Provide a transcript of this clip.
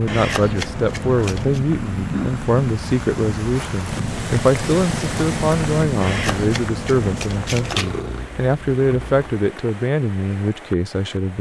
would not budge a step forward. They mutinied and formed a secret resolution. If I still insisted upon going on, to raise a disturbance in the country, and after they had effected it, to abandon me, in which case I should have